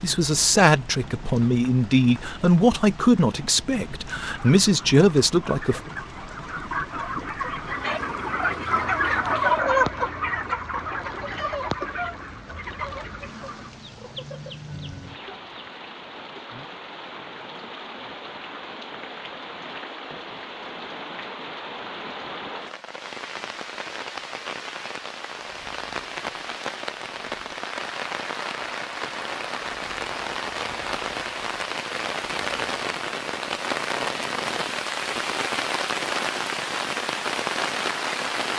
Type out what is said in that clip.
This was a sad trick upon me indeed, and what I could not expect. Mrs. Jervis looked like a...